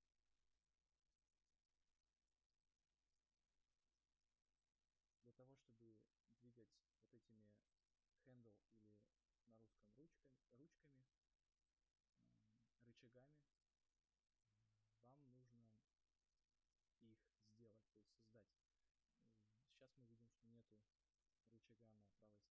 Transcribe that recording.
Для того, чтобы двигать вот этими handle или на русском ручками, рычагами, вам нужно их сделать, то есть создать. Сейчас мы видим, что нету рычага на правой